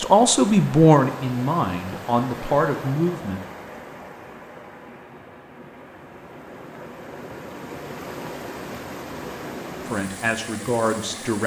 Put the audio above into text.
also be borne in mind on the part of movement. As regards direct